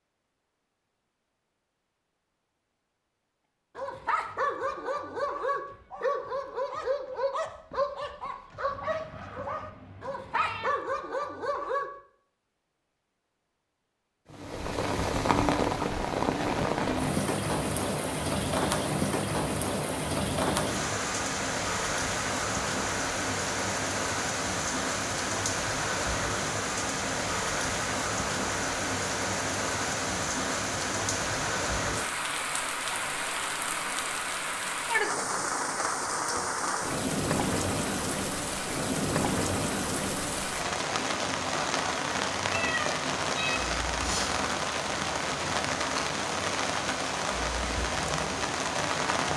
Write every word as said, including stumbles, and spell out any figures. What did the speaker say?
(no speech)